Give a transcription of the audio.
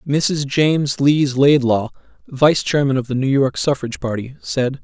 Mrs. James Lees Laidlaw, vice chairman of the New York Suffrage Party, said,